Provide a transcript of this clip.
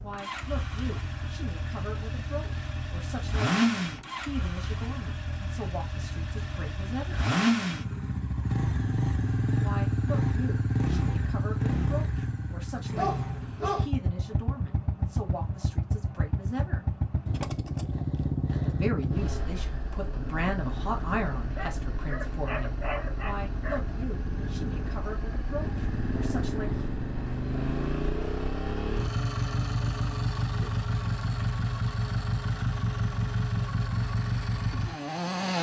Why, look, you shouldn't be covered with a cloak, or such like heathenish adornment, and so walk the streets as brave as ever. Why, look, you shouldn't be covered with a cloak, or such like heathenish adornment, and so walk the streets as brave as ever. At the very least, they should put the brand of a hot iron on Hester Prynne's forehead. Why, look, you shouldn't be covered with a cloak, or such like...